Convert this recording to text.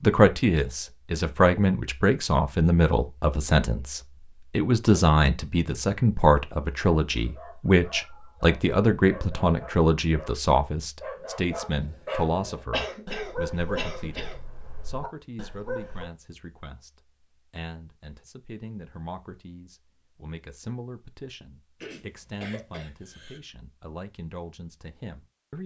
The Critias is a fragment which breaks off in the middle of a sentence. It was designed to be the second part of a trilogy, which, like the other great Platonic trilogy of the sophist, statesman, philosopher, was never completed. Socrates readily grants his request, and, anticipating that Hermocrates will make a similar petition, extends by anticipation a like indulgence to him.